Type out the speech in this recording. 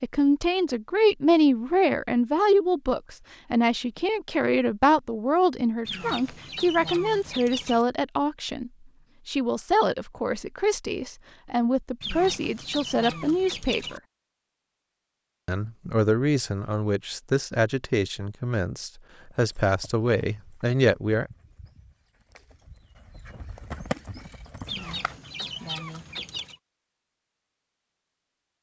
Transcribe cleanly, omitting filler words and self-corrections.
It contains a great many rare and valuable books, and as she can't carry it about the world in her trunk, he recommends her to sell it at auction. She will sell it, of course, at Christie's, and with the proceeds she'll set up a newspaper." Or the reason on which this agitation commenced has passed away, and yet we are